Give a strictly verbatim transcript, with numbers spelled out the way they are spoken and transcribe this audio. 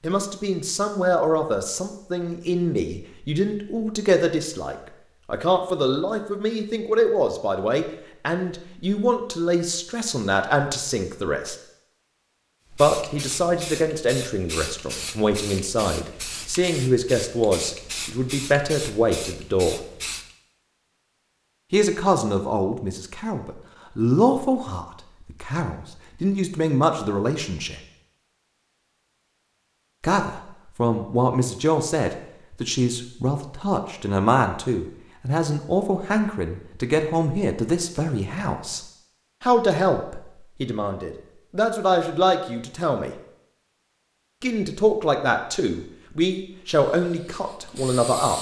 It must have been somewhere or other, something in me you didn't altogether dislike. I can't for the life of me think what it was, by the way, and you want to lay stress on that and to sink the rest. But he decided against entering the restaurant and waiting inside. Seeing who his guest was, it would be better to wait at the door. He is a cousin of old Missus Carroll, but lawful heart, the Carrolls didn't used to make much of the relationship. Gather, from what Missus Joel said, that she's rather touched in her mind too, and has an awful hankering to get home here to this very house. How to help? He demanded. That's what I should like you to tell me. Begin to talk like that too. We shall only cut one another up.